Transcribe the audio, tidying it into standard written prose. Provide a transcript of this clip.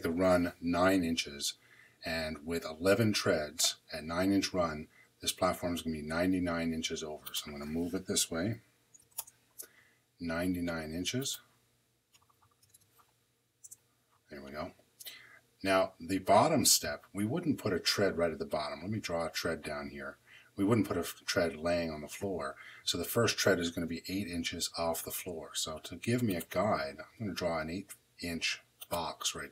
the run 9 inches, and with 11 treads at 9-inch run, this platform is going to be 99 inches over. So I'm going to move it this way, 99 inches. There we go. Now the bottom step, we wouldn't put a tread right at the bottom. Let me draw a tread down here. We wouldn't put a tread laying on the floor. So the first tread is going to be 8 inches off the floor. So to give me a guide, I'm going to draw an 8-inch box right